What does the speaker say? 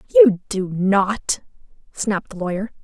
"You do not," snapped the lawyer.